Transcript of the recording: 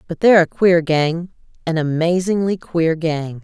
But they're a queer gang, an amazingly queer gang.